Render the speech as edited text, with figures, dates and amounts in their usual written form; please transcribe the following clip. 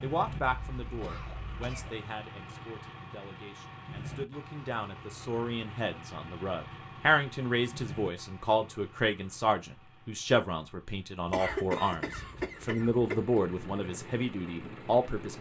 They walked back from the door, whence they had escorted the delegation, and stood looking down at the saurian heads on the rug. Harrington raised his voice and called to a Kragan sergeant, whose chevrons were painted on all 4 arms, from the middle of the board with one of his heavy-duty, all-purpose